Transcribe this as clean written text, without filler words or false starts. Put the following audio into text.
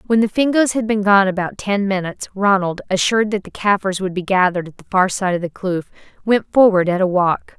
When the Fingos had been gone about 10 minutes, Ronald, assured that the Kaffirs would be gathered at the far side of the kloof, went forward at a walk.